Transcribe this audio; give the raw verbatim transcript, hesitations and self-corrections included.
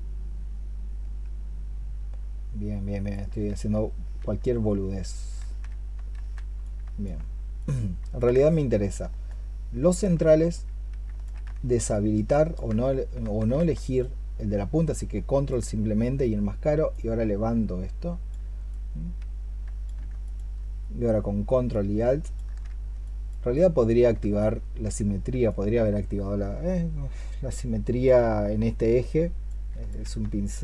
Bien, bien, bien. Estoy haciendo cualquier boludez. Bien. En realidad me interesa los centrales, deshabilitar o no, o no elegir el de la punta, así que control simplemente y enmascaro, y ahora levanto esto, y ahora con control y alt en realidad podría activar la simetría, podría haber activado la, eh, la simetría en este eje. Es un pincel.